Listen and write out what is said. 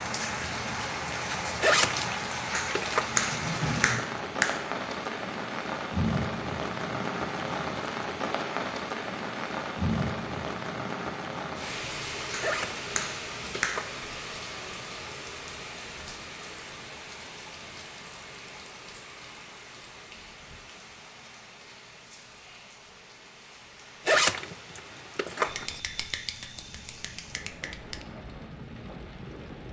(no speech)